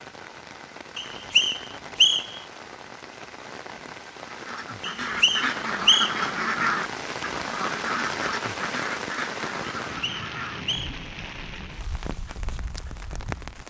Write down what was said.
(no speech)